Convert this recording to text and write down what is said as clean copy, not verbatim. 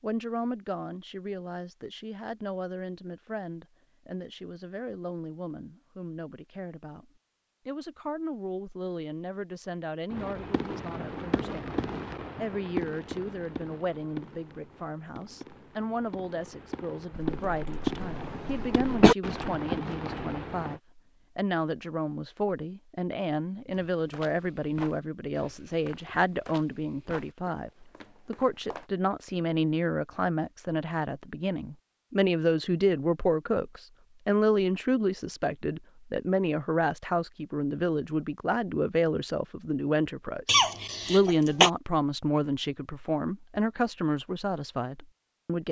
When Jerome had gone, she realized that she had no other intimate friend, and that she was a very lonely woman, whom nobody cared about. It was a cardinal rule with Lilian never to send out any article that was not up to her standard. Every year or two there had been a wedding in the big brick farmhouse, and one of old Essex girls had been the bride each time. He had begun when she was 20 and he was 25. And now that Jerome was 40, and Anne, in a village where everybody knew everybody else's age, had to own to being 35, the courtship did not seem any nearer a climax than it had at the beginning. Many of those who did were poor cooks, and Lilian shrewdly suspected that many a harassed housekeeper in the village would be glad to avail herself of the new enterprise. Lilian had not promised more than she could perform, and her customers were satisfied.